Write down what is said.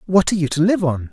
What are you to live on?